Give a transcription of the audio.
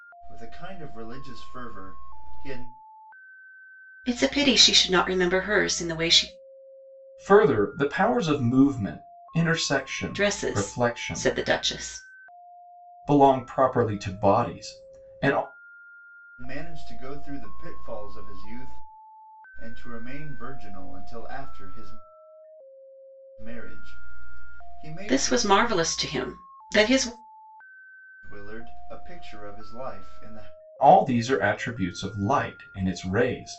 with a kind of religious fervour he had... It's a pity she should not remember hers in the way she... Further, the powers of movement, intersection, dresses, reflection, said the Duchess, belong properly to bodies, and managed to go through the pitfalls of his youth and to remain virginal until after his marriage. This was marvelous to him, that his Willard a picture of his life in the... All these are attributes of light and its rays.